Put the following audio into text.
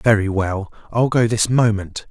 Very well, I'll go this moment.